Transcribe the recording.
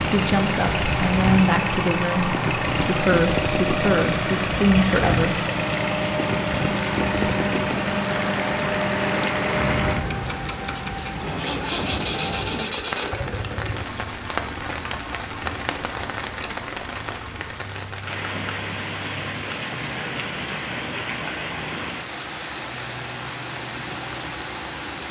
He jumped up and ran back to the room. To her, his queen forever.